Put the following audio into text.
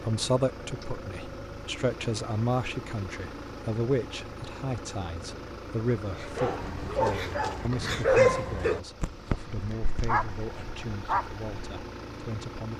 From Southwark to Putney stretches a marshy country over which, at high tides, the river Forth flowing amidst the defensive walls offered a more favourable opportunity for Walter to enter upon the